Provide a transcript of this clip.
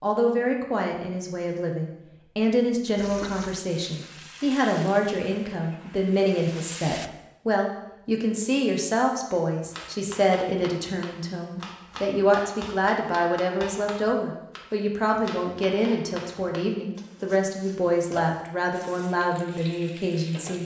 Although very quiet in his way of living, and in his general conversation, he had a larger income than many in his set. "Well, you can see yourselves, boys," she said in a determined tone, "that you ought to be glad to buy whatever is left over. But you probably won't get in until toward evening." The rest of the boys laughed rather more loudly than the occasion seemed to demand.